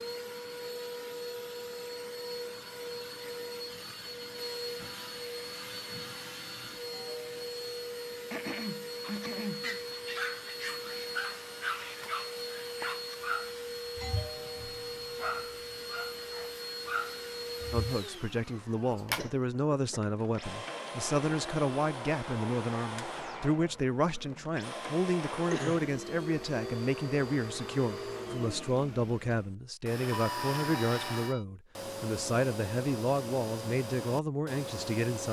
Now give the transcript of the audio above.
Hooks projecting from the wall, but there was no other sign of a weapon. The Southerners cut a wide gap in the Northern army, through which they rushed in triumph, holding the Corinth road against every attack and making their rear secure. From a strong double cabin, standing about 400 yards from the road, and the sight of the heavy log walls made Dick all the more anxious to get inside.